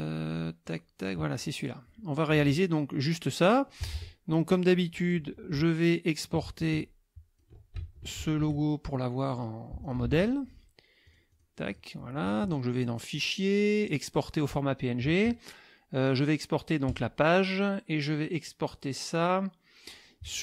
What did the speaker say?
Tac, tac, voilà, c'est celui-là. On va réaliser donc juste ça. Donc comme d'habitude, je vais exporter ce logo pour l'avoir en modèle. Tac, voilà, donc je vais dans Fichier, exporter au format PNG. Je vais exporter donc la page et je vais exporter ça